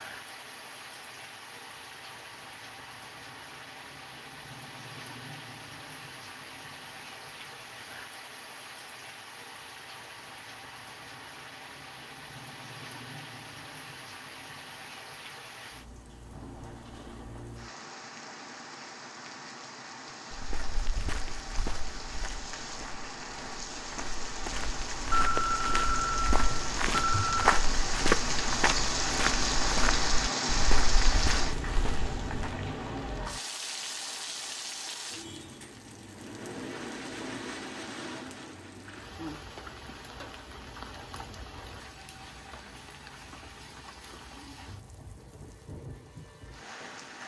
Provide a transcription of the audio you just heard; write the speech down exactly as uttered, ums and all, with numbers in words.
(no speech)